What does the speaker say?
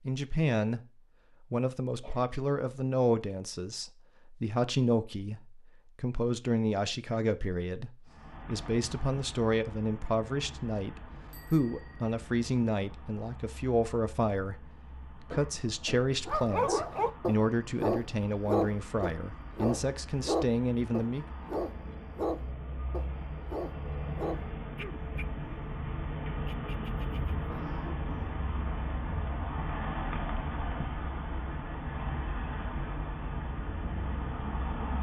In Japan, one of the most popular of the No dances, the Hachinoki, composed during the Ashikaga period, is based upon the story of an impoverished knight who, on a freezing night and lack of fuel for a fire, cuts his cherished plants in order to entertain a wandering friar. Insects can sting, and even the meek...